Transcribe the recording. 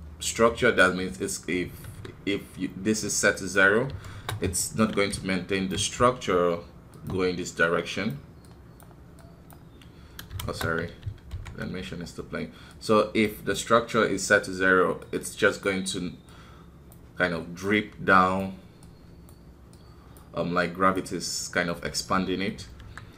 structure, that means this is set to 0, it's not going to maintain the structure going this direction. Oh, sorry, the animation is still playing. So if the structure is set to 0, it's just going to kind of drip down, like gravity is kind of expanding it.